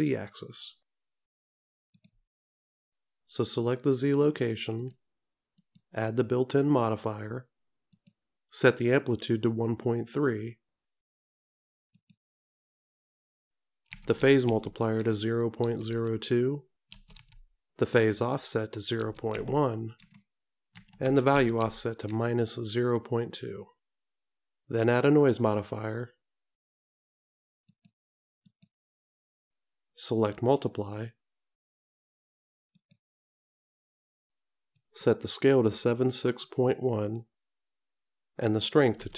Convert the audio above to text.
Z-axis. So select the Z location, add the built-in modifier, set the amplitude to 1.3, the phase multiplier to 0.02, the phase offset to 0.1, and the value offset to minus 0.2. Then add a noise modifier, select multiply, set the scale to 76.1 and the strength to